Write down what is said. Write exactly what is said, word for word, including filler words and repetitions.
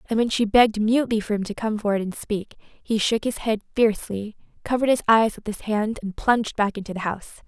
and when she begged mutely for him to come forward and speak, he shook his head fiercely, covered his eyes with his hand, and plunged back into the house.